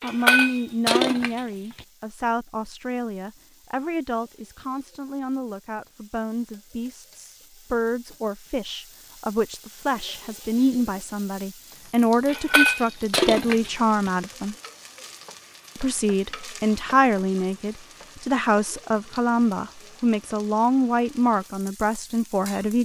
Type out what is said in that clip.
At Mangere of South Australia, every adult is constantly on the lookout for bones of beasts, birds, or fish of which the flesh has been eaten by somebody, in order to construct a deadly charm out of them. Proceed, entirely naked, to the house of Kalamba, who makes a long white mark on the breast and forehead of each